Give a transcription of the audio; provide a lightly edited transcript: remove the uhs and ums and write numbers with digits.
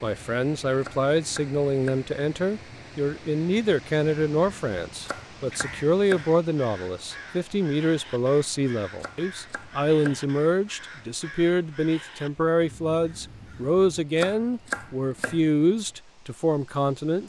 "My friends," I replied, signaling them to enter, "you're in neither Canada nor France, but securely aboard the Nautilus, 50 meters below sea level." Islands emerged, disappeared beneath temporary floods, rose again, were fused to form continents,